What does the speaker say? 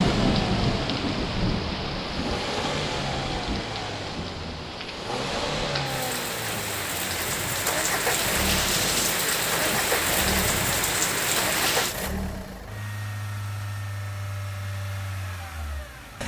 (no speech)